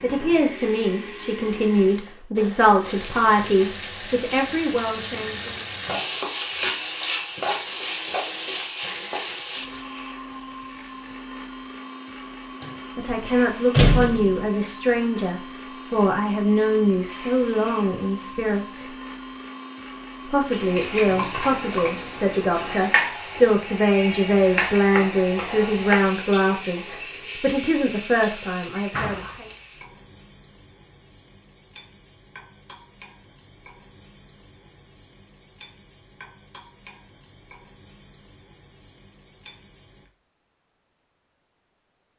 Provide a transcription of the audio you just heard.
It appears to me, she continued, with exalted piety, that every well-trained... But I cannot look upon you as a stranger, for I have known you so long in spirit. Possibly it will, possibly, said the doctor, still surveying Gervaise blandly through his round glasses. But it isn't the first time I have heard of...